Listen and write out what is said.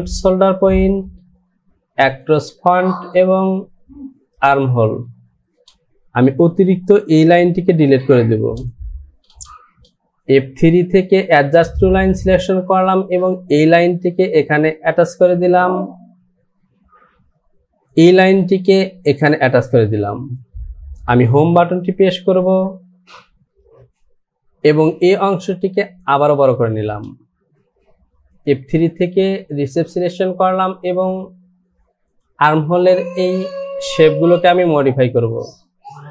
Shoulder point, across front এবং arm whole. আমি অতিরিক্ত এই লাইনটিকে ডিলিট করে দেব। F3 থেকে অ্যাডজাস্ট টু লাইন সিলেকশন করলাম এবং এই লাইনটিকে এখানে অ্যাটাচ করে দিলাম, এই লাইনটিকে এখানে অ্যাটাচ করে দিলাম। আমি হোম বাটনটি প্রেস করব এবং এই অংশটিকে আবারও বড় করে নিলাম। F3 থেকে রিসেপ সিলেকশন করলাম এবং আর্ম হোলের এই শেপগুলোকে আমি মডিফাই করব।